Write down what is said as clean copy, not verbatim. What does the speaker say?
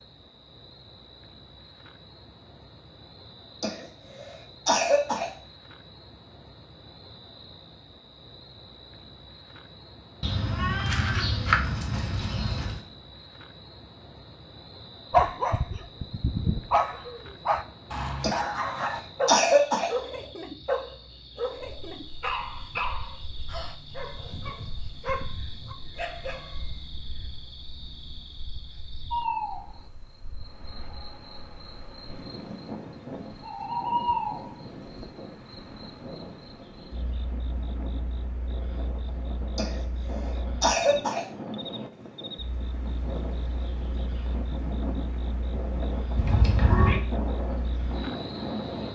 (no speech)